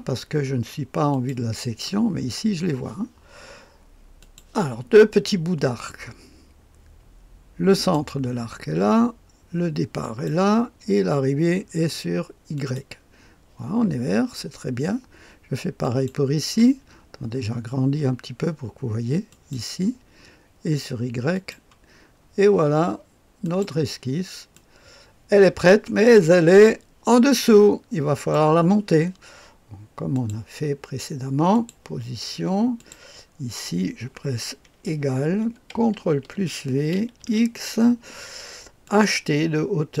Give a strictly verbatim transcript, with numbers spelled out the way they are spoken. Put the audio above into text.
parce que je ne suis pas en vue de la section, mais ici je les vois. Hein. Alors, deux petits bouts d'arc. Le centre de l'arc est là, le départ est là, et l'arrivée est sur Y. Voilà, on est vert, c'est très bien. Je fais pareil pour ici. Attendez, j'agrandis un petit peu pour que vous voyez, ici, et sur Y. Et voilà notre esquisse. Elle est prête, mais elle est en dessous. Il va falloir la monter. Comme on a fait précédemment, position. Ici, je presse égal, contrôle plus V, X, H T de hauteur.